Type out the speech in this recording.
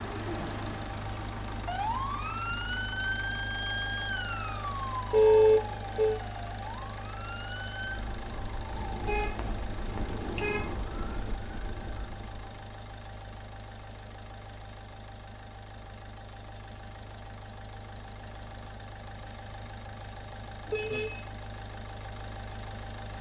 (no speech)